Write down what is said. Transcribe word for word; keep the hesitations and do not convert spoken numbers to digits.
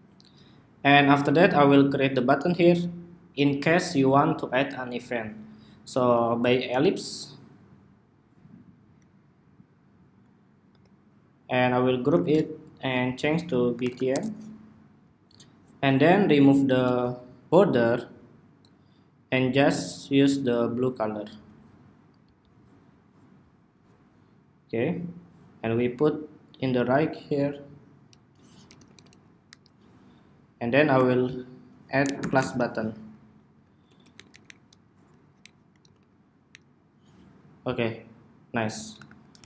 And after that, I will create the button here in case you want to add an event. So by ellipse, and I will group it and change to B T N, and then remove the border and just use the blue color. Okay, and we put in the right here, and then I will add plus button. Okay, nice.